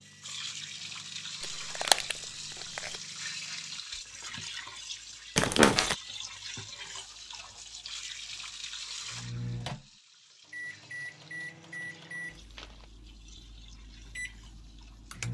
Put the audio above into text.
(no speech)